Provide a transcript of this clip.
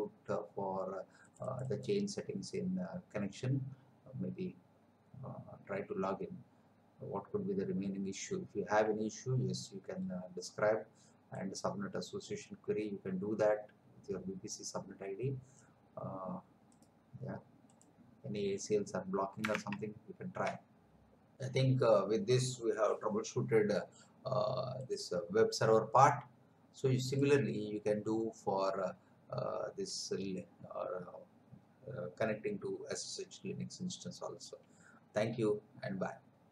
for the change settings in connection. Maybe try to log in. What could be the remaining issue? If you have any issue, yes, you can describe and subnet association query. You can do that with your VPC subnet ID. Yeah, any ACLs are blocking or something, you can try. I think with this we have troubleshooted this web server part. So similarly you can do for this connecting to SSH Linux instance also. Thank you and bye.